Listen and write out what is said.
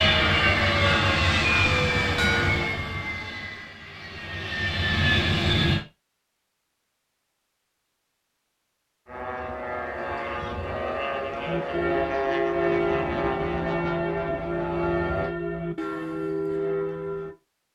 (no speech)